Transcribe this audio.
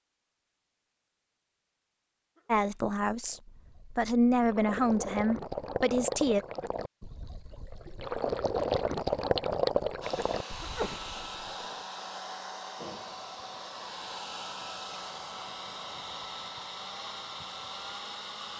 Fair little house, but had never been a home to him. But his tears